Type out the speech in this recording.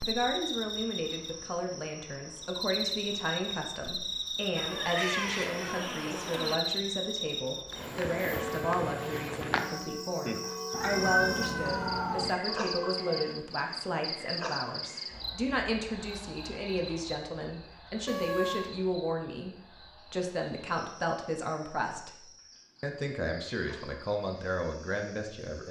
The gardens were illuminated with colored lanterns, according to the Italian custom, and, as is usual in countries where the luxuries of the table, the rarest of all luxuries in its complete form, are well understood, the supper table was loaded with wax lights and flowers. Do not introduce me to any of these gentlemen, and should they wish it, you will warn me. Just then the Count felt his arm pressed. I think I am serious when I call Montero a grand bestia ever